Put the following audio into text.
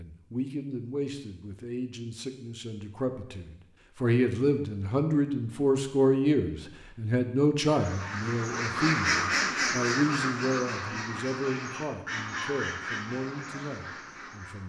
weakened and wasted with age and sickness and decrepitude. For he had lived 180 years, and had no child, male or female, by reason whereof he was ever in care from morning to night, and from